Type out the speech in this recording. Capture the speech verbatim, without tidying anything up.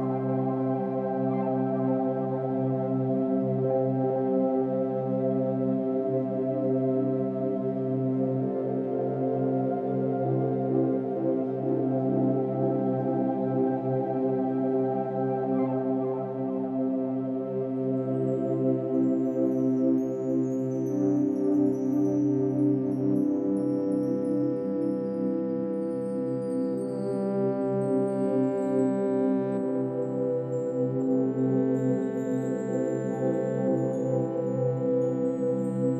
(no speech)